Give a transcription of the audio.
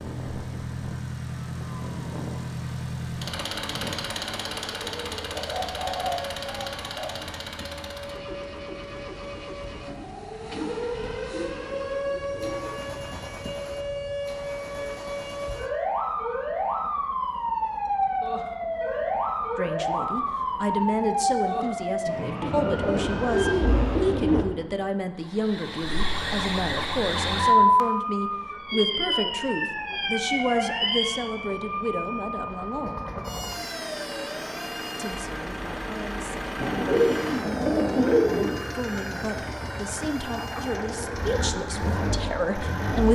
Strange lady, I demanded so enthusiastically of Talbot who she was, he concluded that I meant the younger beauty, as a matter of course, and so informed me, with perfect truth, that she was the celebrated widow Madame Lalande. Tinsel, my eyes foaming, but at the same time utterly speechless with terror, and with